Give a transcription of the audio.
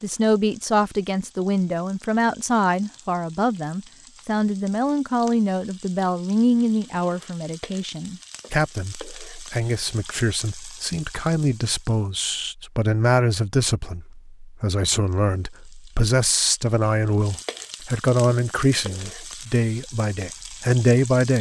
The snow beat soft against the window, and from outside, far above them, sounded the melancholy note of the bell ringing in the hour for meditation. Captain Angus McPherson seemed kindly disposed, but in matters of discipline, as I soon learned, possessed of an iron will, had gone on increasing day by day, and day by day